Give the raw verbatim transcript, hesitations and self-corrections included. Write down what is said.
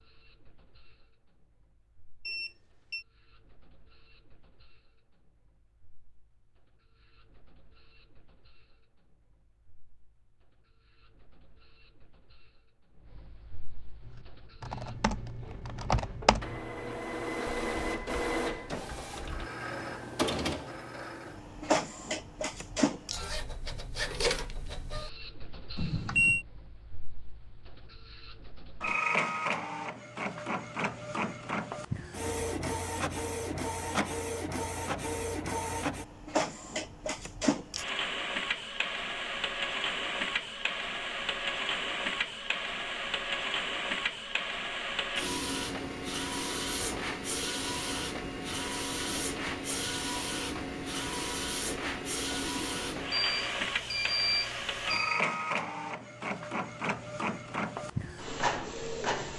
(no speech)